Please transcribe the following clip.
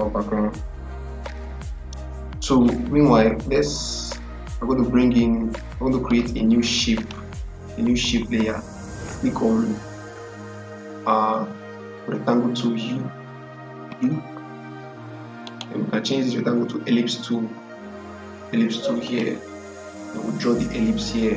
background. So meanwhile, I'm going to create a new shape layer. Click on rectangle tool U, and we can change this rectangle to ellipse tool here, and we'll draw the ellipse here.